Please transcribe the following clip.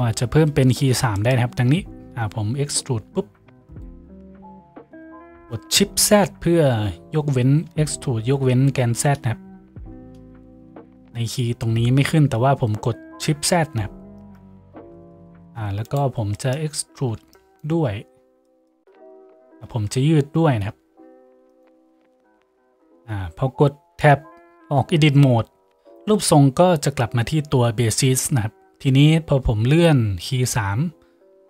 อาจจะเพิ่มเป็นคีย์3ได้นะครับดังนี้ผม extrude ปุ๊บกด Shift Z เพื่อยกเว้น extrude ยกเว้นแกน Z นะครับในคีย์ตรงนี้ไม่ขึ้นแต่ว่าผมกด Shift Z นะครับแล้วก็ผมจะ extrude ด้วยผมจะยืดด้วยนะครับพอกดแท็บออก Edit Mode รูปทรงก็จะกลับมาที่ตัว Basis นะครับทีนี้พอผมเลื่อนคีย์